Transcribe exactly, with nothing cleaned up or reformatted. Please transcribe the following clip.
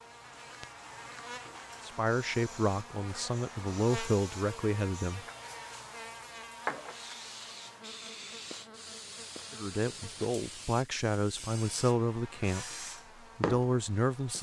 Spire-shaped rock on the summit of a low hill directly ahead of them. Covered it with gold. Black shadows finally settled over the camp. The Delawares nerved themselves